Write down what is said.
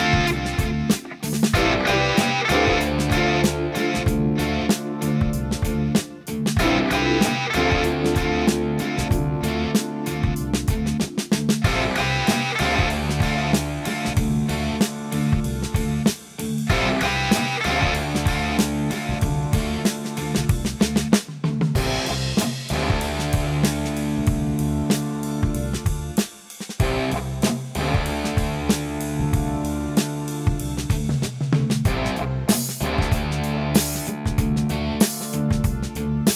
(no speech)